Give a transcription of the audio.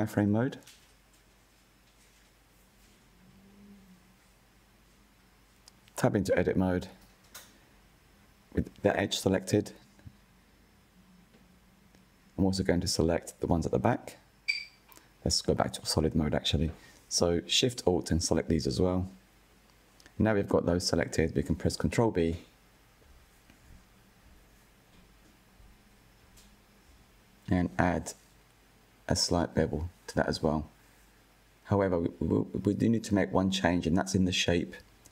wireframe mode. Tab into edit mode with the edge selected. I'm also going to select the ones at the back. Let's go back to solid mode actually. So Shift Alt and select these as well. Now we've got those selected, we can press Ctrl B. And add a slight bevel to that as well. However, we do need to make one change, and that's in the shape